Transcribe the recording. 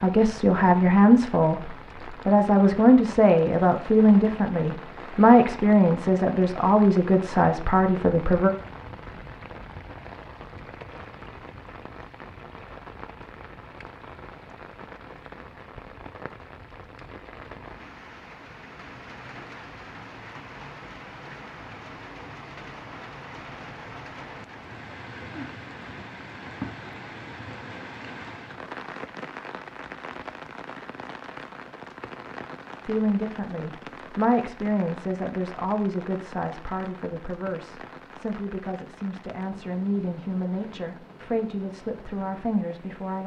I guess you'll have your hands full. But as I was going to say about feeling differently, my experience is that there's always a good-sized party for the pervert. Feeling differently. My experience is that there's always a good-sized party for the perverse, simply because it seems to answer a need in human nature, afraid you would slip through our fingers before our